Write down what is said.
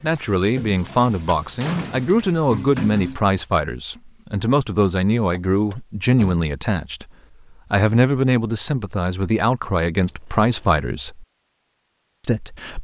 Naturally, being fond of boxing, I grew to know a good many prize fighters, and to most of those I knew I grew genuinely attached. I have never been able to sympathize with the outcry against prize fighters.